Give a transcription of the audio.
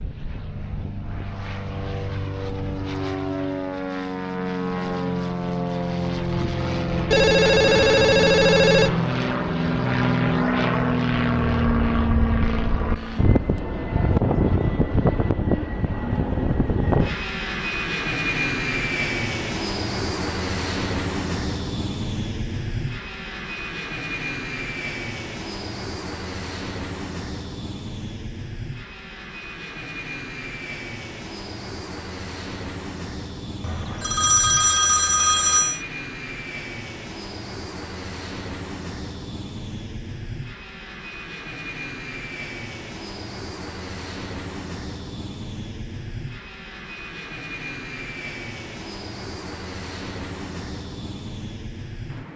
(no speech)